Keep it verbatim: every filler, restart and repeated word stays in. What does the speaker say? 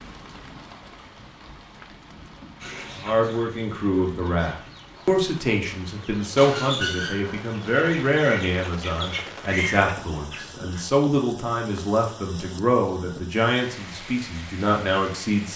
hard-working crew of the raft. Dwarf cetaceans have been so hunted that they have become very rare in the Amazon and its affluents, and so little time is left them to grow that the giants of the species do not now exceed